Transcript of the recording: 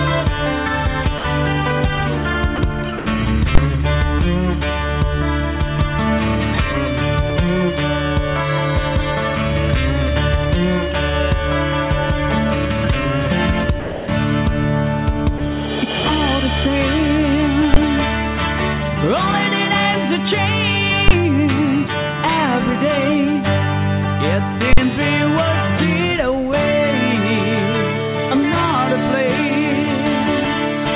(no speech)